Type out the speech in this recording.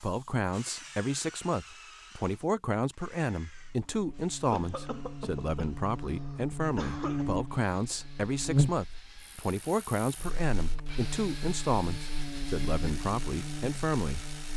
12 crowns every 6 months, 24 crowns per annum in 2 installments, said Levin promptly and firmly. 12 crowns every 6 months, 24 crowns per annum in 2 installments, said Levin promptly and firmly.